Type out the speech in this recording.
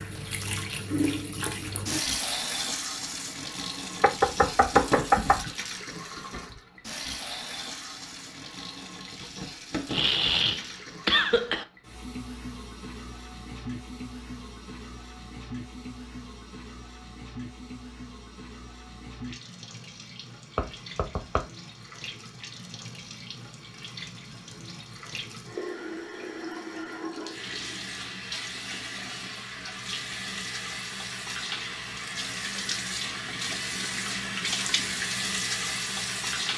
(no speech)